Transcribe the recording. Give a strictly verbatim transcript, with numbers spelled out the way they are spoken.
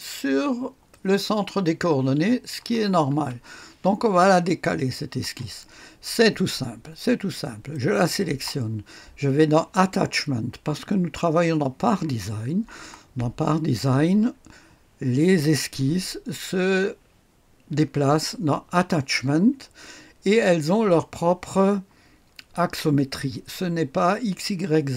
sur le centre des coordonnées, ce qui est normal. Donc on va la décaler, cette esquisse. C'est tout simple, c'est tout simple. Je la sélectionne. Je vais dans Attachment, parce que nous travaillons dans Part Design. Dans Part Design, les esquisses se déplacent dans Attachment et elles ont leur propre axométrie. Ce n'est pas X Y Z.